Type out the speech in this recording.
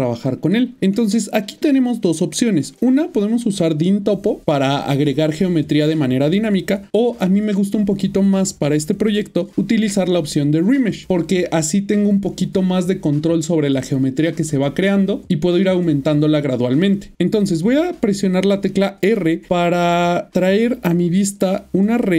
trabajar con él. Entonces aquí tenemos dos opciones. Una, podemos usar DynTopo para agregar geometría de manera dinámica, o a mí me gusta un poquito más para este proyecto utilizar la opción de Remesh, porque así tengo un poquito más de control sobre la geometría que se va creando y puedo ir aumentándola gradualmente. Entonces voy a presionar la tecla R para traer a mi vista una